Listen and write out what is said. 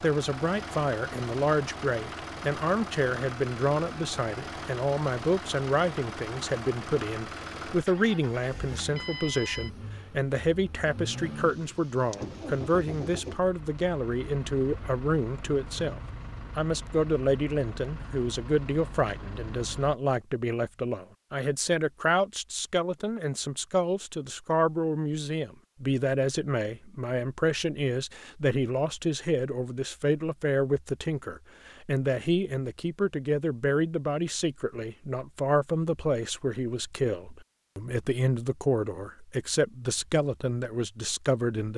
There was a bright fire in the large grate. An armchair had been drawn up beside it, and all my books and writing things had been put in, with a reading lamp in the central position, and the heavy tapestry curtains were drawn, converting this part of the gallery into a room to itself. I must go to Lady Linton, who is a good deal frightened and does not like to be left alone. I had sent a crouched skeleton and some skulls to the Scarborough Museum. Be that as it may, my impression is that he lost his head over this fatal affair with the tinker, and that he and the keeper together buried the body secretly, not far from the place where he was killed, at the end of the corridor, except the skeleton that was discovered in the